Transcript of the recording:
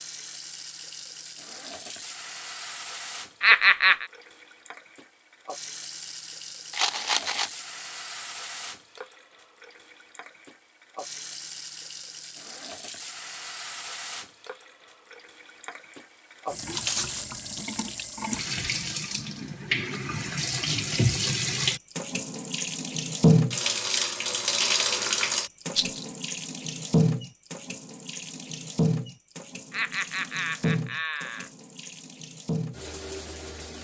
(no speech)